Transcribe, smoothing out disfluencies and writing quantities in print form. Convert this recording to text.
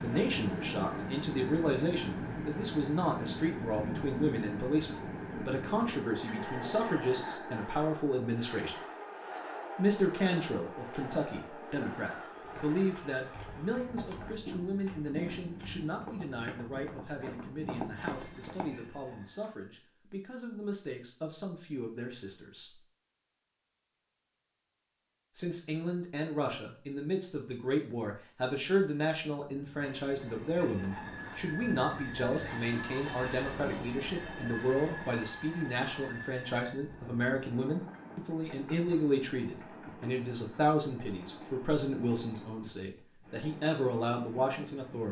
The nation was shocked into the realization that this was not a street brawl between women and policemen, but a controversy between suffragists and a powerful administration. Mr. Cantrell of Kentucky, Democrat, believed that millions of Christian women in the nation should not be denied the right of having a committee in the House to study the problem of suffrage because of the mistakes of some few of their sisters. Since England and Russia, in the midst of the Great War, have assured the national enfranchisement of their women, should we not be jealous to maintain our democratic leadership in the world by the speedy national enfranchisement of American women, painfully and illegally treated? And it is 1,000 pities, for President Wilson's own sake, that he ever allowed the Washington authorities